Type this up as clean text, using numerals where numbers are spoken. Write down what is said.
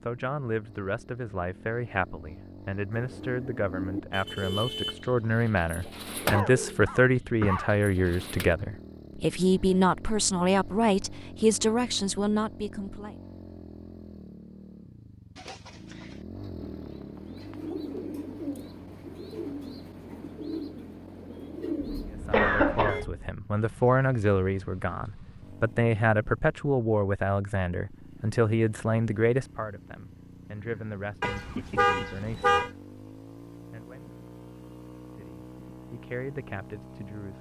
So John lived the rest of his life very happily, and administered the government after a most extraordinary manner, and this for 33 entire years together. If he be not personally upright, his directions will not be complied. With him when the foreign auxiliaries were gone, but they had a perpetual war with Alexander until he had slain the greatest part of them and driven the rest into Bernice. And when he carried the captives to Jerusalem.